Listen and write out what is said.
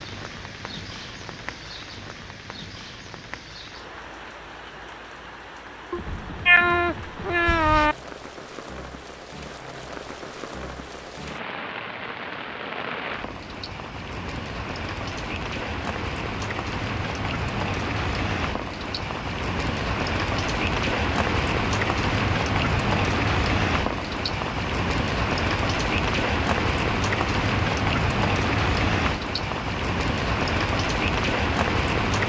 (no speech)